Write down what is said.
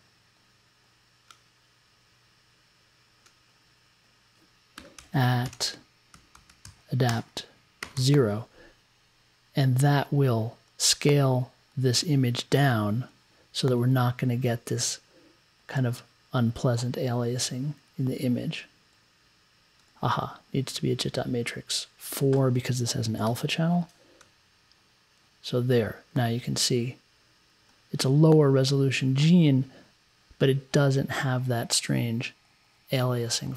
at adapt 0, and that will scale this image down so that we're not going to get this kind of unpleasant aliasing in the image. Aha, needs to be a JIT.matrix 4 because this has an alpha channel. So there, now you can see it's a lower resolution gene, but it doesn't have that strange aliasing